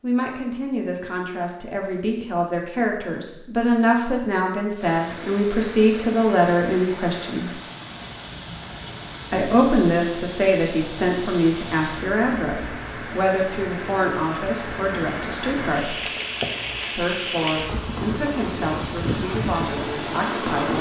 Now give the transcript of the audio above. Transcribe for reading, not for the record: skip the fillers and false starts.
We might continue this contrast to every detail of their characters, but enough has now been said, and we proceed to the letter in question. I open this to say that he sent for me to ask your address, whether through the Foreign Office or direct to Stuttgart, 3rd floor, and took himself to a suite of offices occupied by